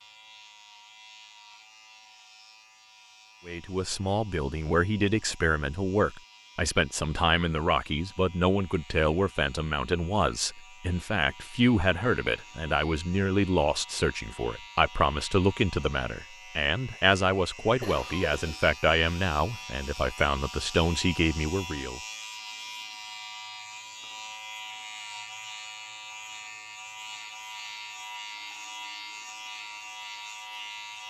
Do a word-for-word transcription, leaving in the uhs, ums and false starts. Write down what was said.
way to a small building where he did experimental work. I spent some time in the Rockies, but no one could tell where Phantom Mountain was. In fact, few had heard of it, and I was nearly lost searching for it. I promised to look into the matter, and as I was quite wealthy, as in fact I am now, and if I found that the stones he gave me were real,